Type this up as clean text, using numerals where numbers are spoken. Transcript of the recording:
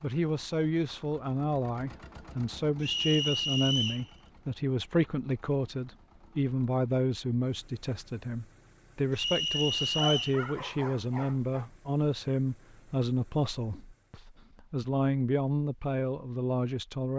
but he was so useful an ally and so mischievous an enemy that he was frequently courted even by those who most detested him. The respectable society of which he was a member honours him as an apostle, as lying beyond the pale of the largest toleration.